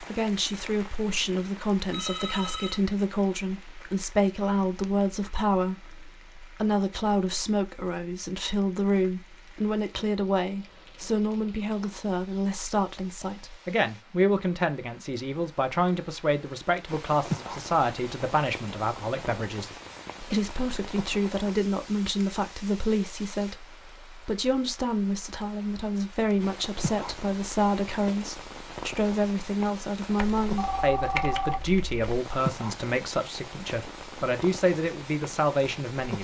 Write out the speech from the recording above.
Again she threw a portion of the contents of the casket into the cauldron, and spake aloud the words of power. Another cloud of smoke arose and filled the room, and when it cleared away, Sir Norman beheld a third and less startling sight. Again, we will contend against these evils by trying to persuade the respectable classes of society to the banishment of alcoholic beverages. It is perfectly true that I did not mention the fact to the police, he said. But you understand, Mr. Tarling, that I was very much upset by the sad occurrence, which drove everything else out of my mind. I say that it is the duty of all persons to make such signature, but I do say that it would be the salvation of many.